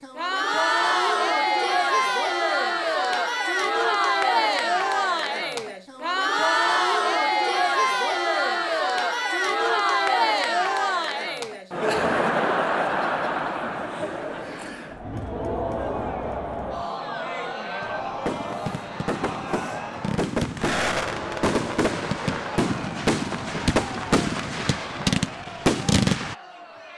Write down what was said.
(no speech)